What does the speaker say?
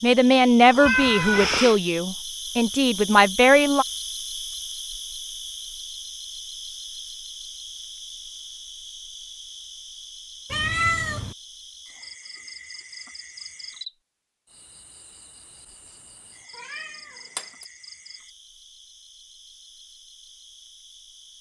May the man never be who would kill you. Indeed, with my very life.